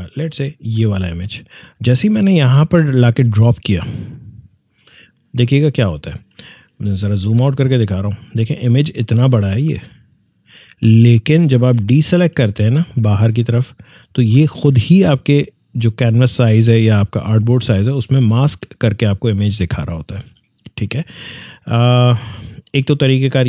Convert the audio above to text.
Let's say ये वाला image जैसे ही मैंने यहाँ पर लाके ड्रॉप किया, देखिएगा क्या होता है। मैं ज़रा जूम आउट करके दिखा रहा हूँ। देखें इमेज इतना बड़ा है ये, लेकिन जब आप डीसेलेक्ट करते हैं ना बाहर की तरफ, तो ये खुद ही आपके जो कैनवस साइज़ है या आपका आर्टबोर्ड साइज़ है उसमें मास्क करके आपको इमेज दिखा रहा होता है। ठीक है, एक तो तरीक़ेकार